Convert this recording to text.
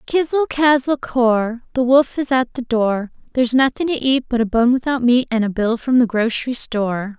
Kizzle kazzle core, the wolf is at the door. There's nothing to eat but a bone without meat and a bill from the grocery store.